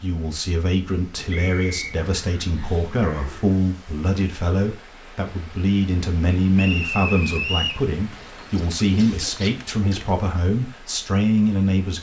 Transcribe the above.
you will see a vagrant, hilarious, devastating porker, a full blooded fellow that would bleed into many, many fathoms of black pudding. You will see him escaped from his proper home, straying in a neighbour's